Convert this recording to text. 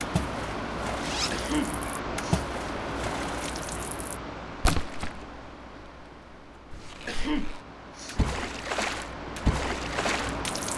(no speech)